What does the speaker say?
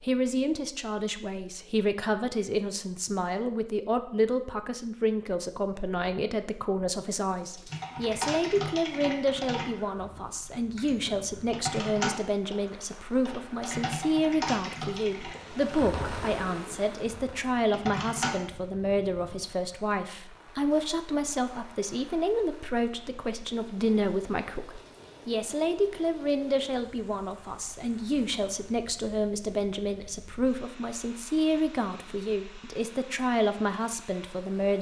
He resumed his childish ways. He recovered his innocent smile, with the odd little puckers and wrinkles accompanying it at the corners of his eyes. "Yes, Lady Clorinda shall be one of us, and you shall sit next to her, Mr. Benjamin, as a proof of my sincere regard for you." "The book," I answered, "is the trial of my husband for the murder of his first wife. I will shut myself up this evening and approach the question of dinner with my cook." "Yes, Lady Clorinda shall be one of us, and you shall sit next to her, Mr. Benjamin, as a proof of my sincere regard for you. It is the trial of my husband for the murder